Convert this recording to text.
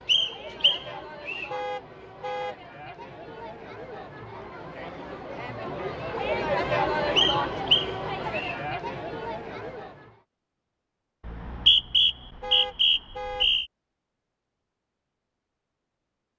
(no speech)